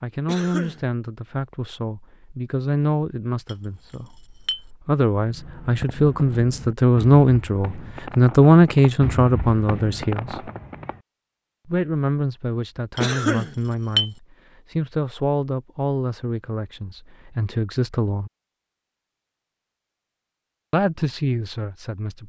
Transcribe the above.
I can only understand that the fact was so, because I know it must have been so. Otherwise, I should feel convinced that there was no interval, and that the one occasion trod upon the other's heels. The great remembrance by which that time is marked in my mind seems to have swallowed up all lesser recollections, and to exist alone. "Glad to see you, sir," said Mr.